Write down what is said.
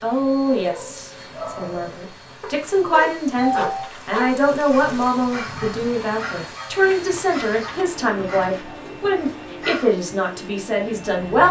Oh, yes, said Margaret. Dixon quite intends it, and I don't know what Mamma would do without him. Turn dissenter at his time of life, when, if it is not to be said, he's done well